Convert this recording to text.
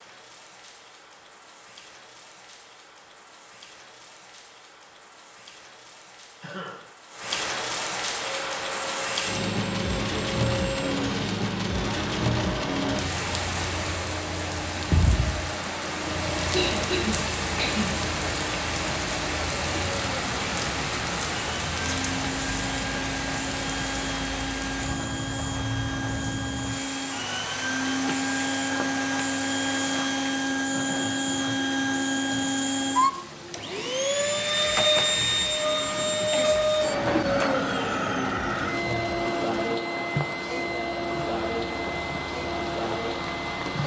(no speech)